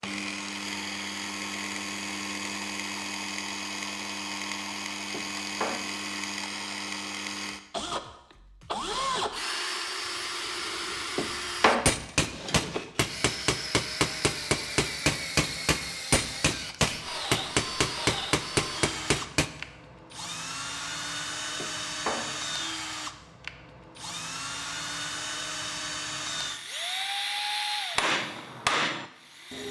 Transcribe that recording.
(no speech)